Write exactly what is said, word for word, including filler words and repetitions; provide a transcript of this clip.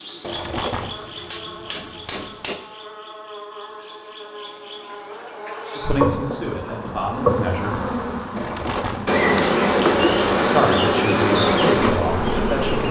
Putting some suet at the bottom of the measure. Sorry, that should be that should be